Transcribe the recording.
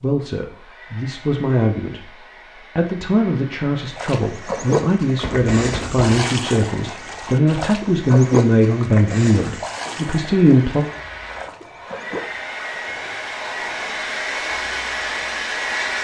Well, sir, this was my argument. At the time of the Chartist trouble, an idea spread amongst financial circles that an attack was going to be made on the Bank of England. The Castilian plot